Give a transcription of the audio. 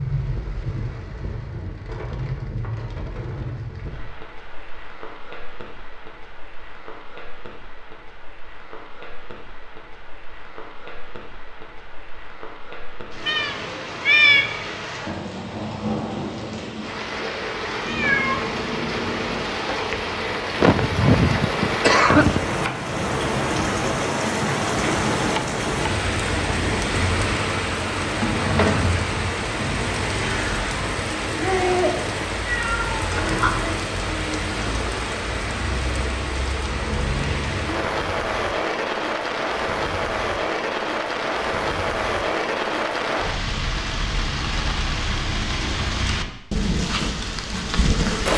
(no speech)